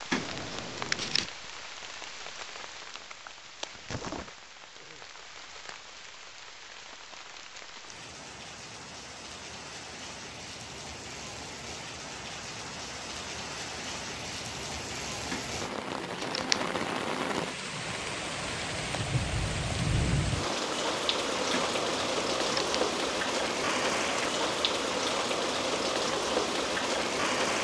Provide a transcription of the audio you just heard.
(no speech)